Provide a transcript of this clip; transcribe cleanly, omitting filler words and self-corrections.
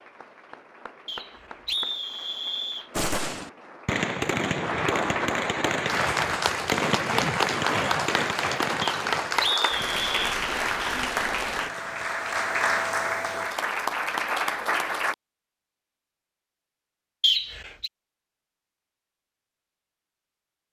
(no speech)